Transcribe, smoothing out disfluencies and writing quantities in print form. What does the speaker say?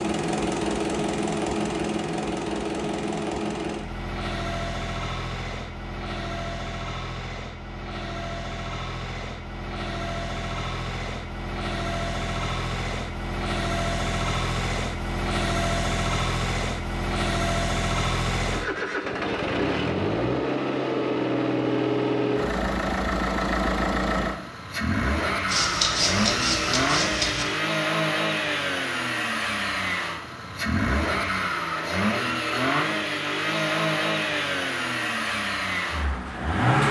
(no speech)